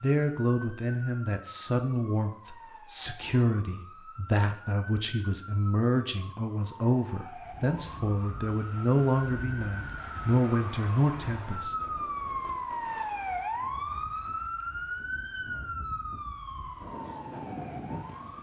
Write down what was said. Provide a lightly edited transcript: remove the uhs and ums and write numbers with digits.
There glowed within him that sudden warmth, security, that out of which he was emerging was over. Thenceforward there would no longer be night, nor winter, nor tempest.